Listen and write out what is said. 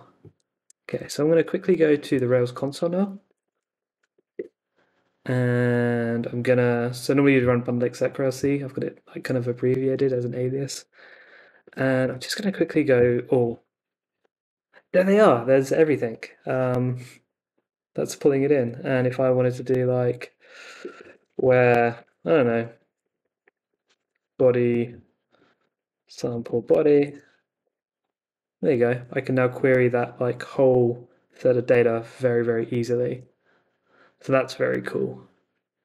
Okay, so I'm going to quickly go to the Rails console now. And I'm gonna, so normally you'd run bundle exec railsc, I've got it like kind of abbreviated as an alias. And I'm just gonna quickly go, oh, there they are, there's everything. That's pulling it in. And if I wanted to do like where, I don't know, body, sample body, there you go. I can now query that like whole set of data very, very easily. So that's very cool.